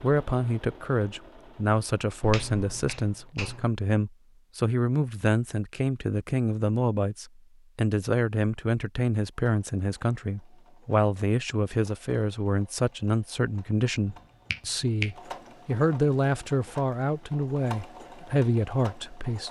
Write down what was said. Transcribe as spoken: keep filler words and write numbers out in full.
Whereupon he took courage, now such a force and assistance was come to him. So he removed thence and came to the king of the Moabites, and desired him to entertain his parents in his country, while the issue of his affairs were in such an uncertain condition. See, he heard their laughter far out and away, heavy at heart, paced